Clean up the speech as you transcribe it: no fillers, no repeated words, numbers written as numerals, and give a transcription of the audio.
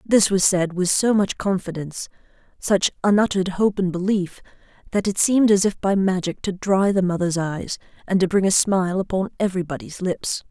This was said with so much confidence, such unuttered hope and belief, that it seemed as if by magic to dry the mother's eyes and to bring a smile upon everybody's lips.